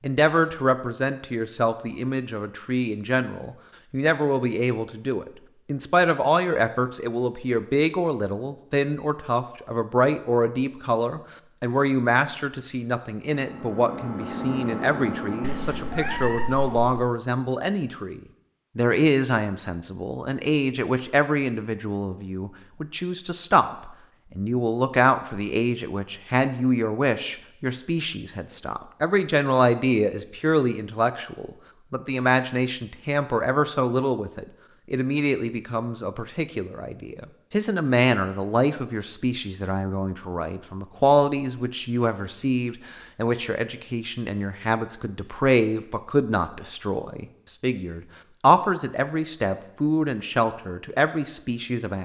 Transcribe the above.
endeavor to represent to yourself the image of a tree in general, you never will be able to do it. In spite of all your efforts, it will appear big or little, thin or tufted, of a bright or a deep color, and were you master to see nothing in it but what can be seen in every tree, such a picture would no longer resemble any tree. There is, I am sensible, an age at which every individual of you would choose to stop, and you will look out for the age at which, had you your wish, your species had stopped. Every general idea is purely intellectual. Let the imagination tamper ever so little with it, it immediately becomes a particular idea. 'Tis in a manner the life of your species that I am going to write, from the qualities which you have received, and which your education and your habits could deprave, but could not destroy. Disfigured, offers at every step food and shelter to every species of animal.